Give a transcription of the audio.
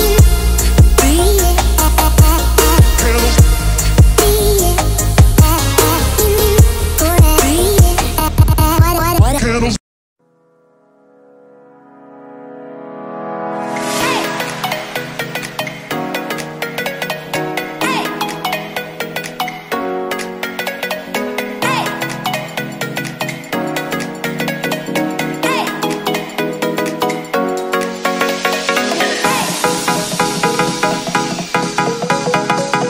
(no speech)